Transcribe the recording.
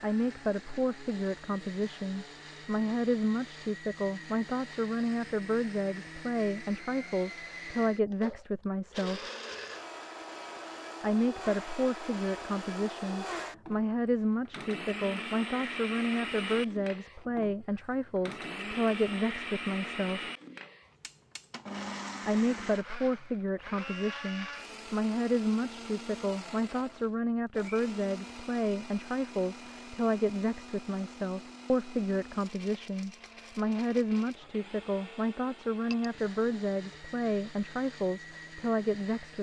I make but a poor figure at composition. My head is much too fickle. My thoughts are running after birds' eggs, play, and trifles, till I get vexed with myself. I make but a poor figure at composition. My head is much too fickle. My thoughts are running after birds' eggs, play, and trifles, till I get vexed with myself. I make but a poor figure at composition. My head is much too fickle. My thoughts are running after birds' eggs, play, and trifles, till I get vexed with myself. Poor figure at composition. My head is much too fickle. My thoughts are running after birds' eggs, play, and trifles, till I get vexed with